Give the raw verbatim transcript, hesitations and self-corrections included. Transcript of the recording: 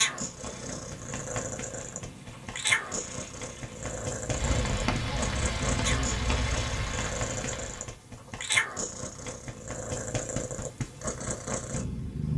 (no speech)